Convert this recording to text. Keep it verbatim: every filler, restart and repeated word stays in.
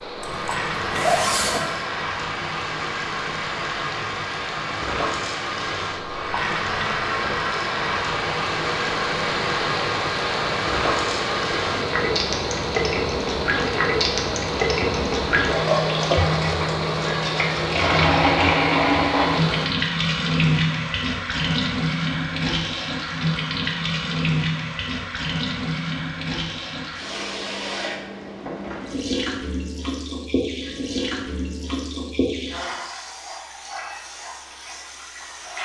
(no speech)